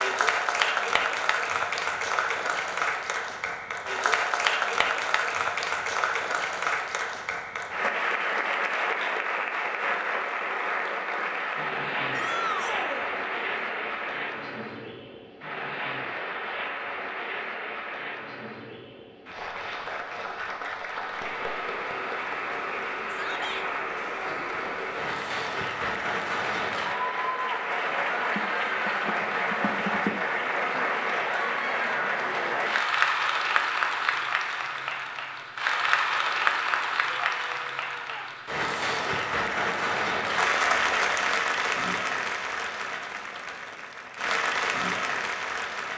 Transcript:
(no speech)